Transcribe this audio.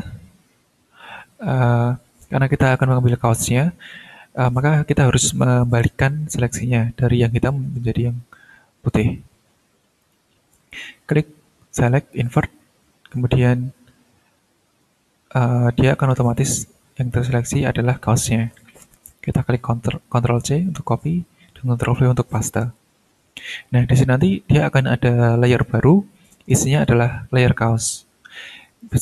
Karena kita akan mengambil kaosnya, maka kita harus membalikkan seleksinya dari yang hitam menjadi yang putih. Klik select invert, kemudian dia akan otomatis yang terseleksi adalah kaosnya. Kita klik Ctrl C untuk copy dan Ctrl V untuk paste. Nah, di sini nanti dia akan ada layer baru, isinya adalah layer kaos.